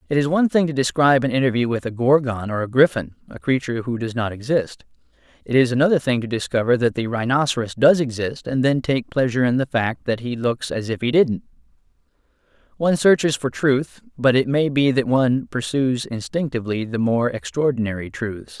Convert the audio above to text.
It is one thing to describe an interview with a gorgon or a griffin, a creature who does not exist. It is another thing to discover that the rhinoceros does exist and then take pleasure in the fact that he looks as if he didn't. One searches for truth, but it may be that one pursues instinctively the more extraordinary truths.